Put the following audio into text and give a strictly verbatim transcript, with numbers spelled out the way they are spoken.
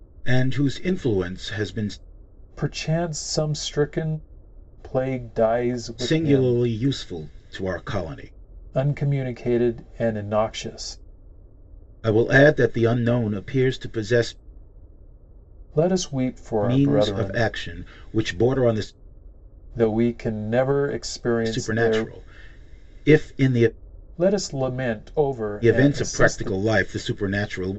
and whose influence has been perchance some stricken plague dies within, singularly useful to our colony, uncommunicated and innoxious. I will add that the unknown appears to possess Let us weep for means our brethren, of action which border on the though we can never experience supernatural. Their... If in the Let us lament over the events of practical the... life the supernatural